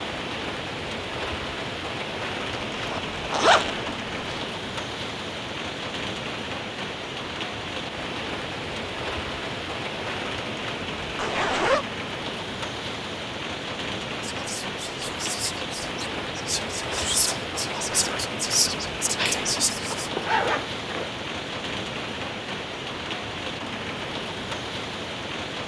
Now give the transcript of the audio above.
(no speech)